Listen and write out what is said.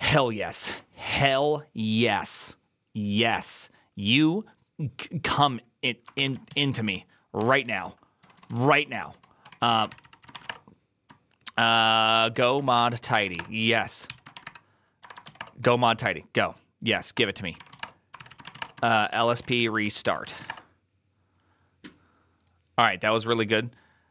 Hell yes. Hell yes. Yes. You come into me right now. Right now. Go mod tidy. Yes. Go mod tidy. Go. Yes. Give it to me. LSP restart. All right. That was really good.